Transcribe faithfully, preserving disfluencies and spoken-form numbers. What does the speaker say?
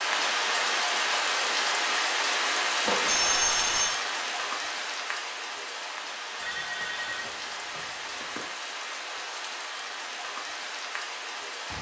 (no speech)